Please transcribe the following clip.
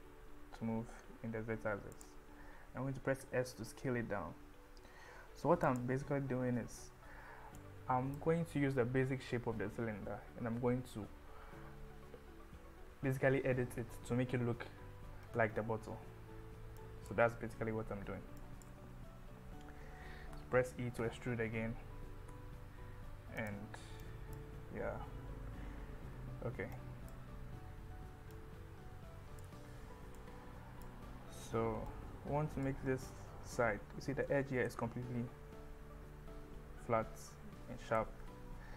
to move in the z-axis. I'm going to press S to scale it down. So what I'm basically doing is I'm going to use the basic shape of the cylinder, and I'm going to basically edit it to make it look like the bottle. So that's basically what I'm doing. So press E to extrude again, and yeah, okay. So I want to make this side, you see the edge here is completely flat and sharp,